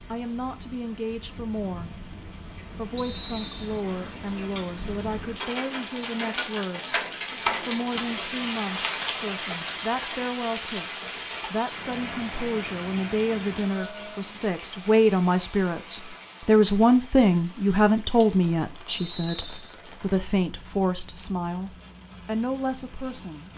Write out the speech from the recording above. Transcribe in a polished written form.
I am not to be engaged for more." Her voice sunk lower and lower, so that I could barely hear the next words. "For more than 3 months, certain." That farewell kiss, that sudden composure when the day of the dinner was fixed, weighed on my spirits. "There is one thing you haven't told me yet," she said, with a faint, forced smile. "And no less a person